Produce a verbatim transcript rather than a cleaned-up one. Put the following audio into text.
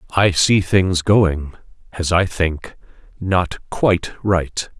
I see things going, as I think, not quite right.